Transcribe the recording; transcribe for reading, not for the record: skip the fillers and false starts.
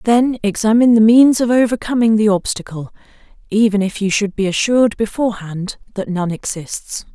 Then examine the means of overcoming the obstacle, even if you should be assured beforehand that none exists.